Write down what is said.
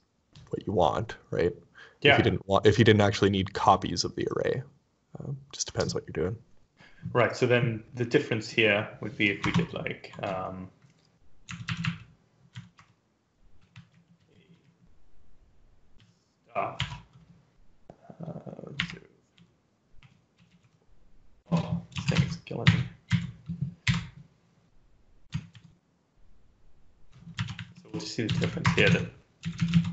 what you want, right? Yeah. If you didn't actually need copies of the array, just depends what you're doing. Right. So then the difference here would be if we did like this thing is killing me. So we'll just see the difference here that